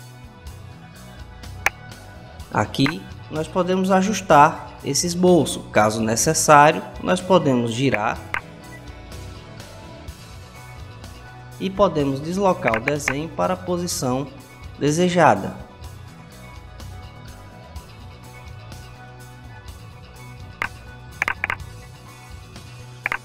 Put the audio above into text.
Aqui nós podemos ajustar esse esboço. Caso necessário, nós podemos girar e podemos deslocar o desenho para a posição desejada.